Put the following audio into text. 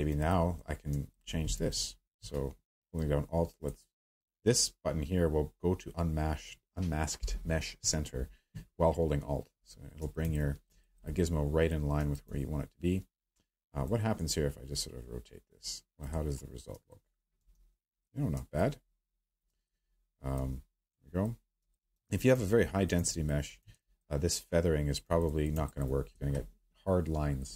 maybe now I can change this. So holding down Alt, this button here will go to unmasked mesh center while holding Alt. So it'll bring your gizmo right in line with where you want it to be. What happens here if I just sort of rotate this? Well, how does the result look? Not bad. There we go. If you have a very high density mesh, this feathering is probably not going to work. You're going to get hard lines